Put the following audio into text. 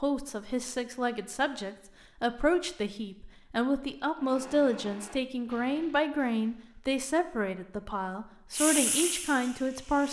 hosts of his 6-legged subjects approached the heap, and with the utmost diligence, taking grain by grain, they separated the pile, sorting each kind to its parcel.